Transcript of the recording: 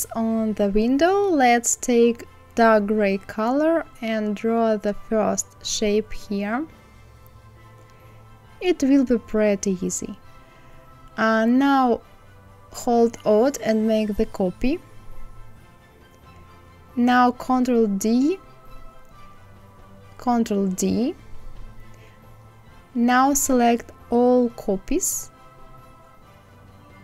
On the window, let's take dark gray color and draw the first shape here. It will be pretty easy. Now hold Alt and make the copy. Now Ctrl D, Ctrl D. Now select all copies